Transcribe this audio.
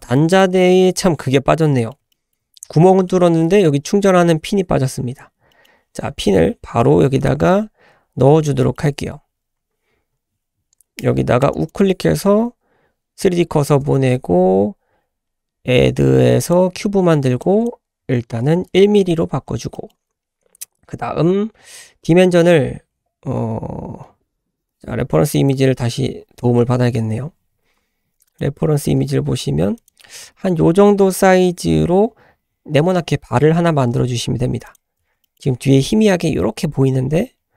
단자대에 참 그게 빠졌네요. 구멍을 뚫었는데 여기 충전하는 핀이 빠졌습니다. 자, 핀을 바로 여기다가 넣어주도록 할게요. 여기다가 우클릭해서 3D 커서 보내고 애드에서 큐브 만들고 일단은 1mm로 바꿔주고 그 다음 디멘전을 자, 레퍼런스 이미지를 다시 도움을 받아야겠네요. 레퍼런스 이미지를 보시면 한 요정도 사이즈로 네모나게 발을 하나 만들어 주시면 됩니다. 지금 뒤에 희미하게 이렇게 보이는데